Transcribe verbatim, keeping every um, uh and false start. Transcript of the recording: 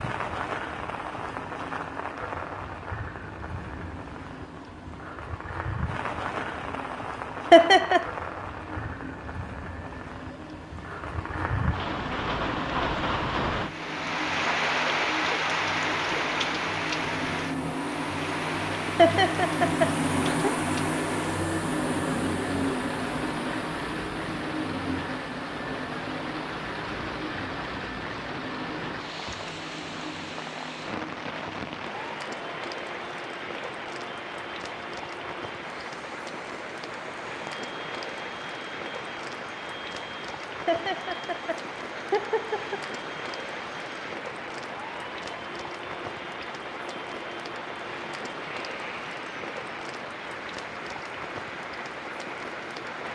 (no speech)